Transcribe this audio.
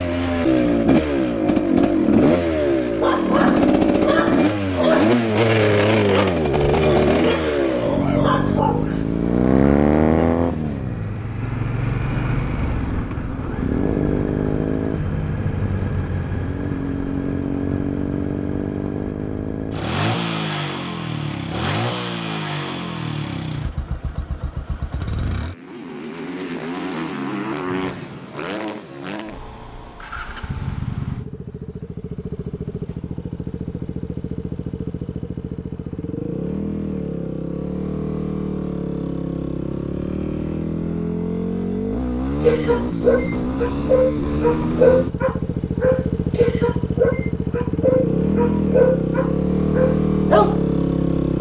(no speech)